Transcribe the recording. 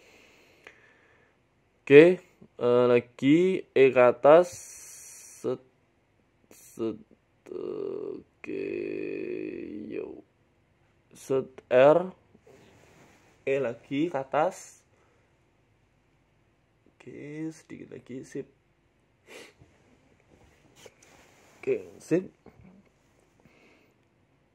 Oke, lagi E ke atas. Oke, yo. Set R. E lagi ke atas. Oke, sedikit lagi, sip. Oke, sip.